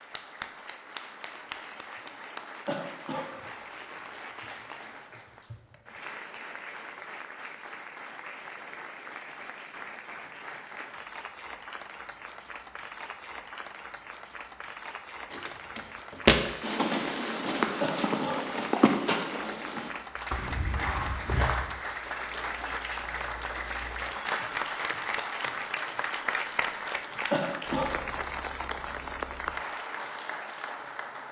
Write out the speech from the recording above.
(no speech)